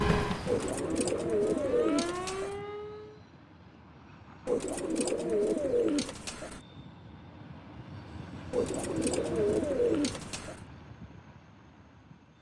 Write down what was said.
(no speech)